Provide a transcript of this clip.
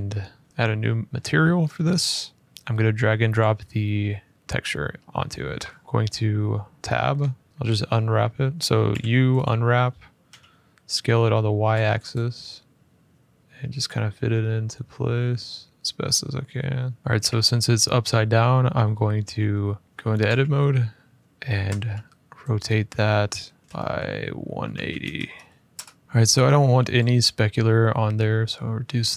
and add a new material for this. I'm going to drag and drop the texture onto it. I'm going to tab. I'll just unwrap it. So U unwrap, scale it on the Y-axis, and just kind of fit it into place as best as I can. All right, so since it's upside down, I'm going to go into edit mode and rotate that by 180. All right, so I don't want any specular on there, so I'll reduce